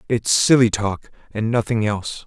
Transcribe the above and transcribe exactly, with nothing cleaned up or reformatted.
It's silly talk and nothing else.